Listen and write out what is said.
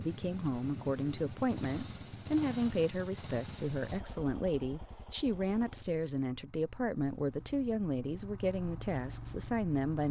He came home according to appointment, and having paid her respects to her excellent lady, she ran upstairs and entered the apartment where the two young ladies were getting the tasks assigned them by